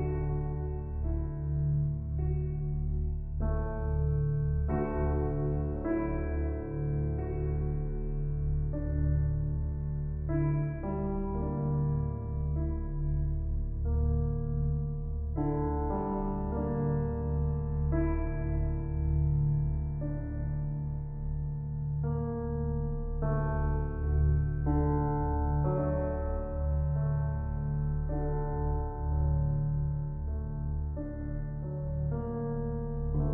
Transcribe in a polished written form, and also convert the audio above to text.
(no speech)